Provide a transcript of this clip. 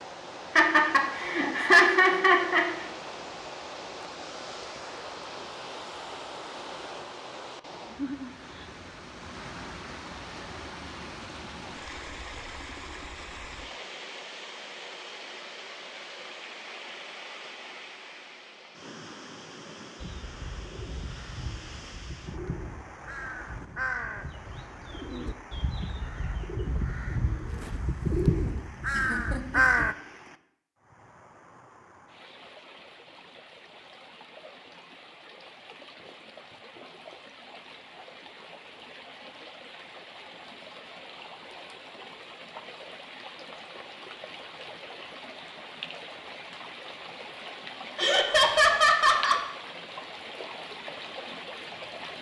(no speech)